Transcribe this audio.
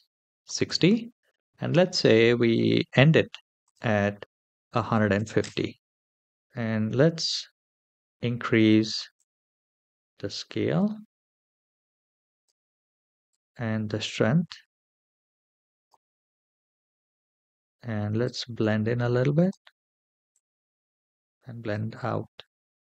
60, and let's say we end it at 150, and let's increase the scale and the strength, and let's blend in a little bit and blend out.